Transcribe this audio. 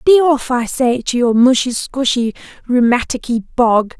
The off, I say, to your mushy, squishy, rheumaticy bog.